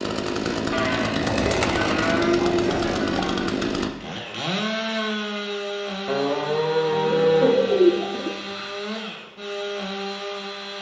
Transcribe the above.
(no speech)